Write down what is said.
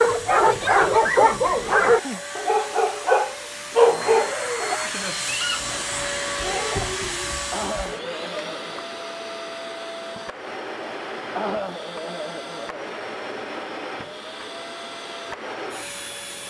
(no speech)